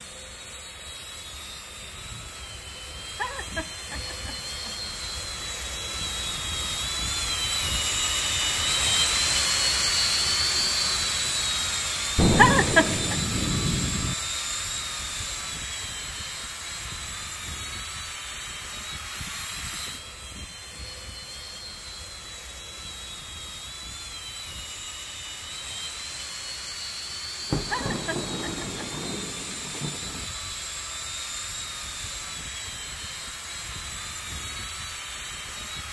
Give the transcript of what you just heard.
(no speech)